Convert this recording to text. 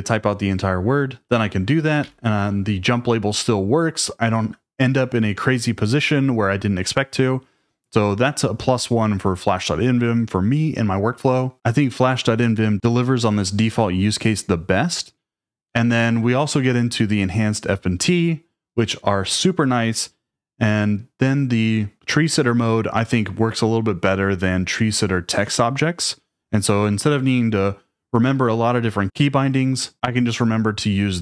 type out the entire word, then I can do that. And the jump label still works. I don't end up in a crazy position where I didn't expect to. So that's a +1 for Flash.nvim for me in my workflow. I think Flash.nvim delivers on this default use case the best. And then we also get into the enhanced FNT, which are super nice. And then the tree sitter mode, I think, works a little bit better than tree sitter text objects. And so instead of needing to remember a lot of different key bindings, I can just remember to use